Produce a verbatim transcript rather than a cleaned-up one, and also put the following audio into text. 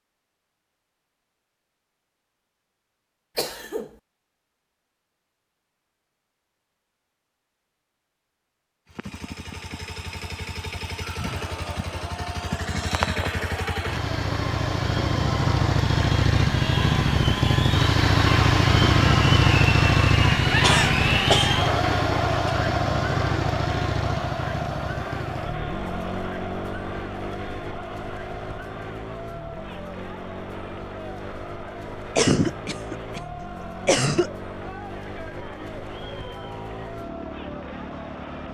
(no speech)